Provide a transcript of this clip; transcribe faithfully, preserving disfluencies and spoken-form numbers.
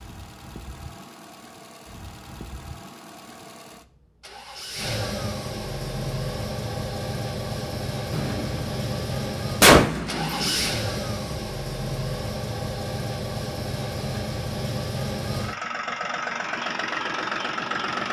(no speech)